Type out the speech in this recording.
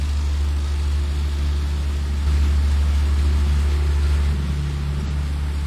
(no speech)